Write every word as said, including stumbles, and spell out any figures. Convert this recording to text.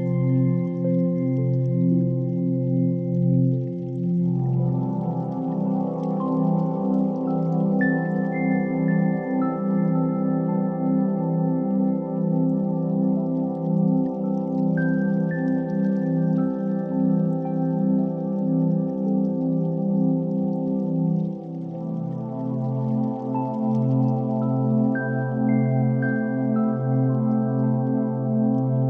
(no speech)